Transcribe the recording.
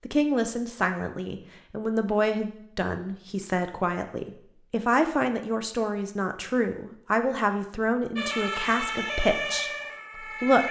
The king listened silently, and when the boy had done, he said quietly, "If I find that your story is not true, I will have you thrown into a cask of pitch. Look,